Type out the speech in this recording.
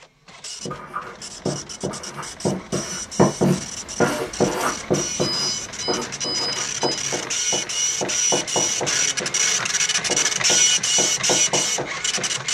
(no speech)